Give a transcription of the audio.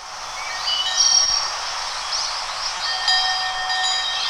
(no speech)